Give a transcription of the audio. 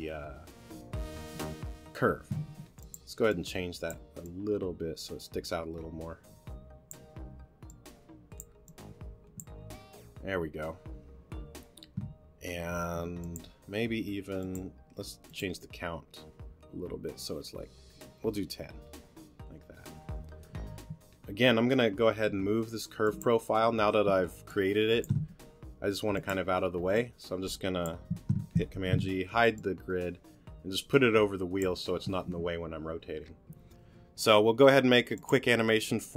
curve. Let's go ahead and change that a little bit so it sticks out a little more. There we go. And maybe even, let's change the count a little bit so it's like, we'll do 10, like that. Again, I'm gonna go ahead and move this curve profile now that I've created it. I just want it kind of out of the way, so I'm just gonna hit Command G, hide the grid, and just put it over the wheel so it's not in the way when I'm rotating. So we'll go ahead and make a quick animation